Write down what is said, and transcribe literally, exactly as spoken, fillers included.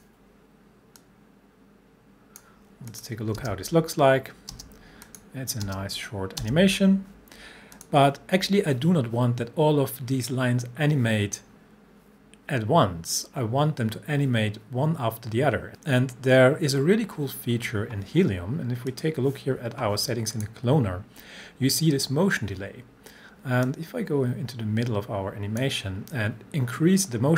Let's take a look how this looks like. It's a nice short animation. But actually I do not want that all of these lines animate at once. I want them to animate one after the other. And there is a really cool feature in Helium. And if we take a look here at our settings in the cloner, you see this motion delay. And if I go into the middle of our animation and increase the motion